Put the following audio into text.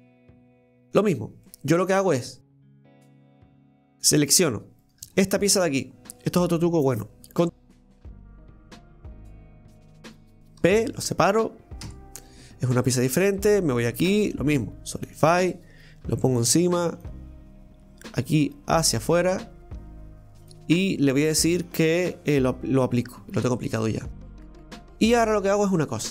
Lo mismo, yo lo que hago es selecciono esta pieza de aquí. Esto es otro truco bueno. Con P lo separo. Es una pieza diferente. Me voy aquí, lo mismo. Solidify. Lo pongo encima. Aquí hacia afuera. Y le voy a decir que lo aplico. Lo tengo aplicado ya. Y ahora lo que hago es una cosa.